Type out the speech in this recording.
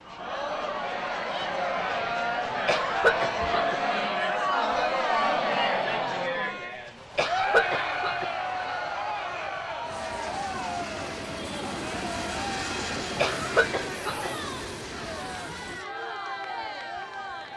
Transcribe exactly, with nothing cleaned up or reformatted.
(no speech)